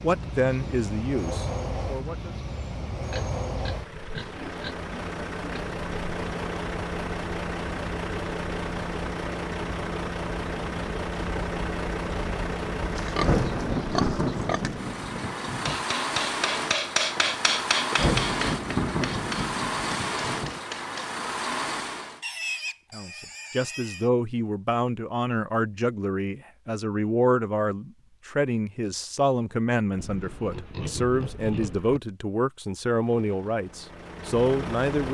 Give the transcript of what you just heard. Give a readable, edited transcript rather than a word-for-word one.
What, then, is the use? Or what does... Just as though he were bound to honor our jugglery as a reward of our treading his solemn commandments underfoot. He serves and is devoted to works and ceremonial rites, so neither